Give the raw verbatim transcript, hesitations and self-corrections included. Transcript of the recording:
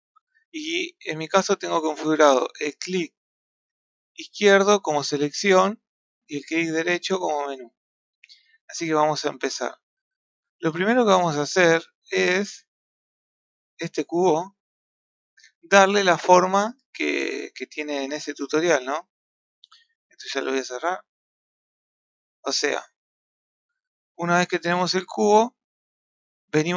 y en mi caso tengo configurado el clic izquierdo como selección y el clic derecho como menú. Así que vamos a empezar. Lo primero que vamos a hacer es este cubo darle la forma que, que tiene en ese tutorial, ¿no? Esto ya lo voy a cerrar. O sea, una vez que tenemos el cubo, venimos